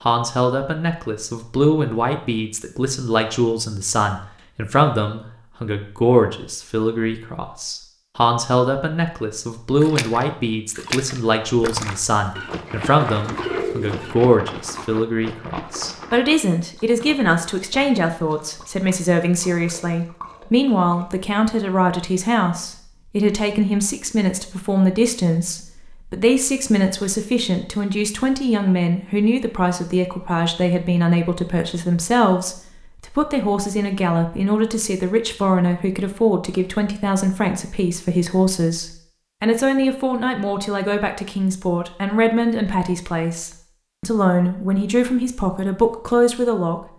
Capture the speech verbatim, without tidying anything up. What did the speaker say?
Hans held up a necklace of blue and white beads that glistened like jewels in the sun. In front of them hung a gorgeous filigree cross. Hans held up a necklace of blue and white beads that glistened like jewels in the sun. In front of them hung a gorgeous filigree cross. But it isn't. It is given us to exchange our thoughts, said Missus Irving seriously. Meanwhile, the Count had arrived at his house. It had taken him six minutes to perform the distance, but these six minutes were sufficient to induce twenty young men who knew the price of the equipage they had been unable to purchase themselves to put their horses in a gallop in order to see the rich foreigner who could afford to give twenty thousand francs apiece for his horses. And it's only a fortnight more till I go back to Kingsport and Redmond and Patty's Place. Alone, when he drew from his pocket a book closed with a lock,